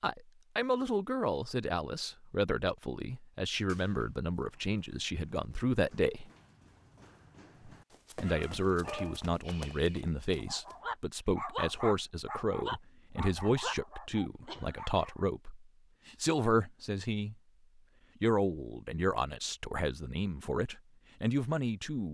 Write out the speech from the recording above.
I'm a little girl, said Alice, rather doubtfully, as she remembered the number of changes she had gone through that day. And I observed he was not only red in the face, but spoke as hoarse as a crow, and his voice shook, too, like a taut rope. Silver, says he, you're old and you're honest, or has the name for it, and you've money, too,